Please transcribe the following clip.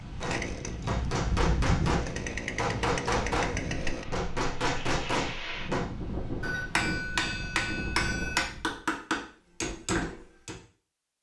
(no speech)